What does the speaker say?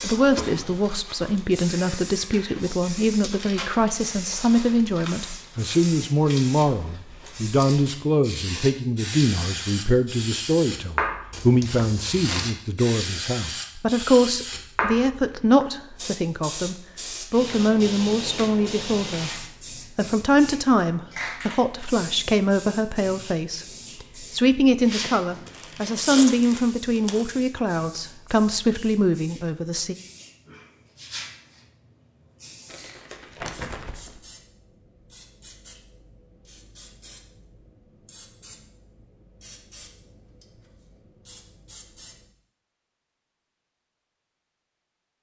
The worst is the wasps are impudent enough to dispute it with one, even at the very crisis and summit of enjoyment. As soon as morning morrowed, he donned his clothes and taking the dinars repaired to the storyteller, whom he found seated at the door of his house. But of course, the effort not to think of them brought them only the more strongly before her, and from time to time a hot flash came over her pale face, sweeping it into colour as a sunbeam from between watery clouds comes swiftly moving over the sea.